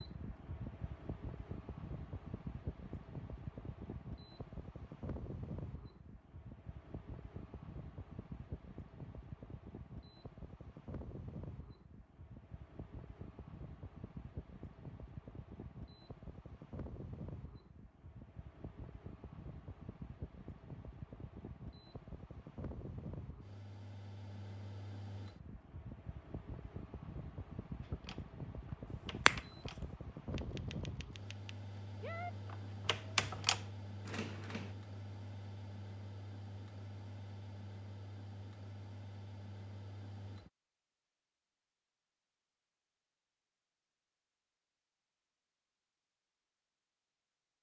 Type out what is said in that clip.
(no speech)